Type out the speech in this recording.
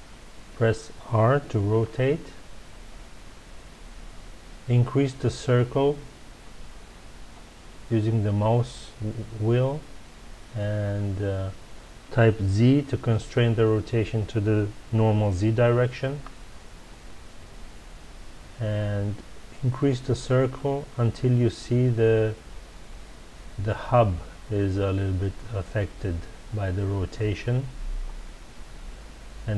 Press R to rotate. Increase the circle using the mouse wheel, and type Z to constrain the rotation to the normal Z direction, and increase the circle until you see the hub is a little bit affected by the rotation, and